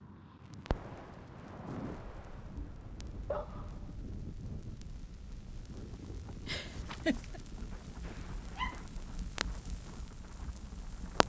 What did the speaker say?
(no speech)